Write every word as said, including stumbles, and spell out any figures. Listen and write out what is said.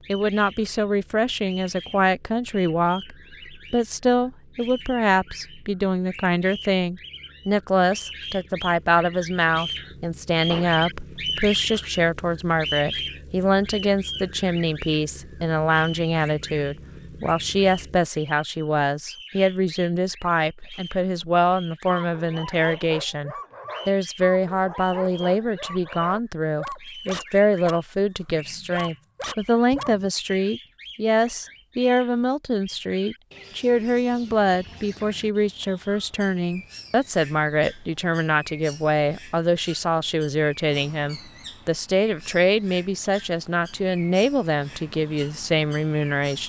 It would not be so refreshing as a quiet country walk, but still it would perhaps be doing the kinder thing. Nicholas took the pipe out of his mouth and, standing up, pushed his chair towards Margaret. He leant against the chimney-piece in a lounging attitude, while she asked Bessie how she was. He had resumed his pipe, and put his well in the form of an interrogation. "There is very hard bodily labour to be gone through, with very little food to give strength." "With the length of a street, yes, the air of a Milton Street, cheered her young blood before she reached her first turning." "But," said Margaret, determined not to give way, although she saw she was irritating him, "the state of trade may be such as not to enable them to give you the same remuneration."